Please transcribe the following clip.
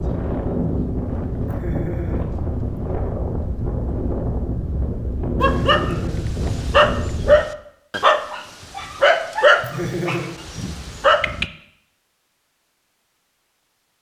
(no speech)